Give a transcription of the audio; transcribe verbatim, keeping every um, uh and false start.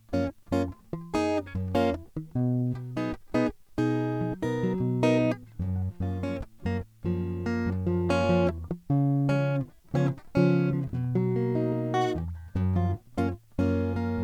(no speech)